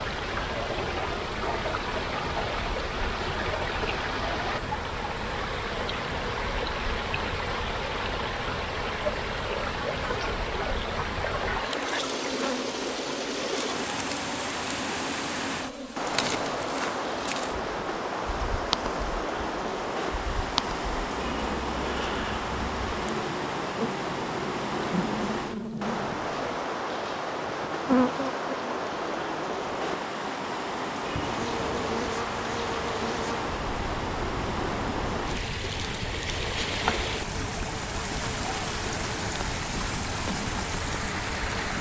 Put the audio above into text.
(no speech)